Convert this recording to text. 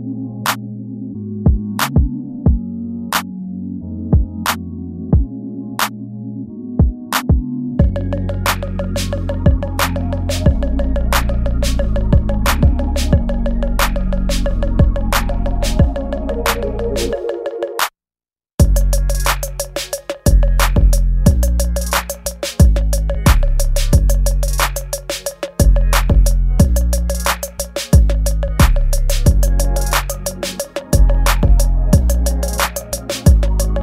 (no speech)